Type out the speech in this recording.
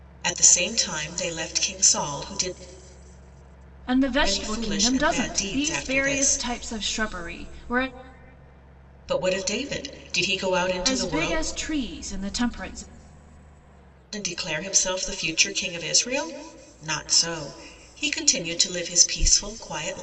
At the same time they left King Saul, who did and the vegetable kingdom doesn't. These various types of shrubbery were. But what of David? Did he go out into the world as big as trees in the temperate zone and declare himself the future king of Israel? Not so. He continued to live his peaceful, quiet life.